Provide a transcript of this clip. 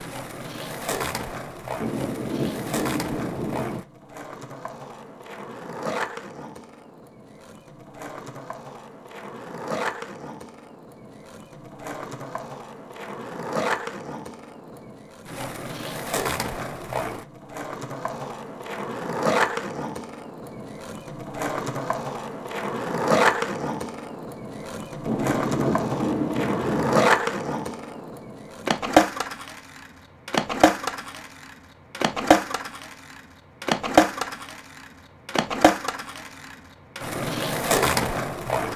(no speech)